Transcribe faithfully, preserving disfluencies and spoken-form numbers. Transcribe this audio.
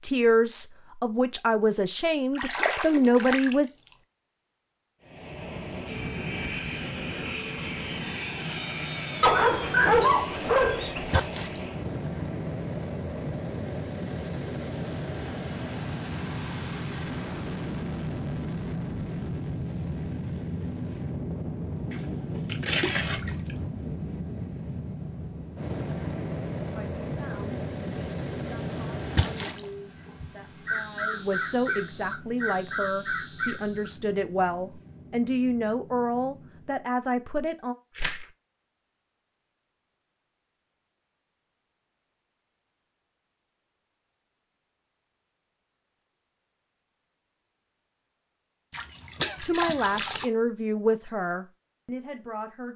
tears of which I was ashamed, though nobody was was so exactly like her, he understood it well. And do you know, Earl, that as I put it on to my last interview with her, and it had brought her